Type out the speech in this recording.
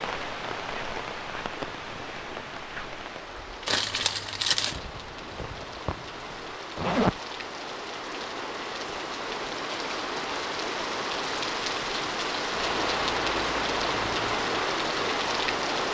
(no speech)